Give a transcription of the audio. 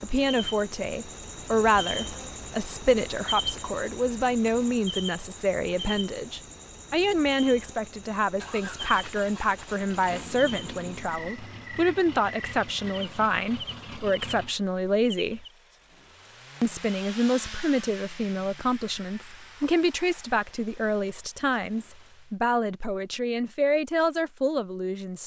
A pianoforte, or rather, a spinet or harpsichord, was by no means a necessary appendage. A young man who expected to have his things packed or unpacked for him by a servant when he traveled would have been thought exceptionally fine, or exceptionally lazy. Spinning is the most primitive of female accomplishments, and can be traced back to the earliest times. Ballad poetry and fairy tales are full of allusions